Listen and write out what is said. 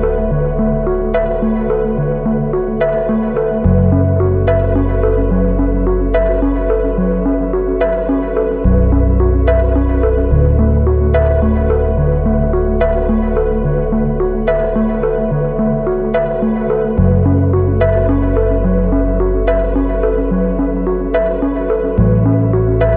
(no speech)